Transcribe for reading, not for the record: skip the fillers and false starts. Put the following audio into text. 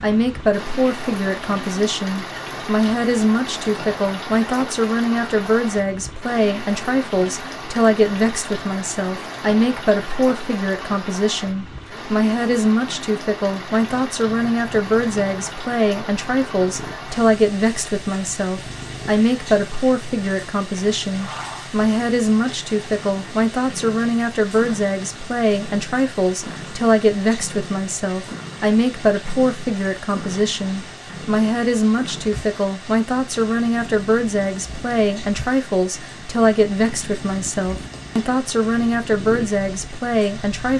I make but a poor figure at composition. My head is much too fickle. My thoughts are running after birds' eggs, play, and trifles, till I get vexed with myself. I make but a poor figure at composition. My head is much too fickle. My thoughts are running after birds' eggs, play, and trifles, till I get vexed with myself. I make but a poor figure at composition. My head is much too fickle. My thoughts are running after birds' eggs, play, and trifles, till I get vexed with myself. I make but a poor figure at composition. My head is much too fickle. My thoughts are running after birds' eggs, play, and trifles, till I get vexed with myself. My thoughts are running after birds' eggs, play, and trifles.